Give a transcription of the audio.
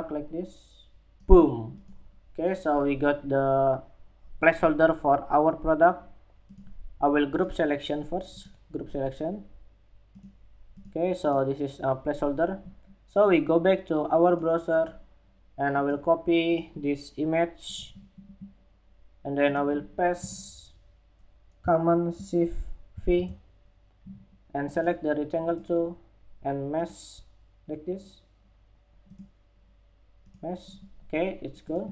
like this. Boom. Okay, so we got the placeholder for our product. I will group selection first. Group selection. Okay, so this is a placeholder. So we go back to our browser and I will copy this image and then I will paste Command Shift V and select the rectangle tool and mesh like this. Mesh. Okay, it's good.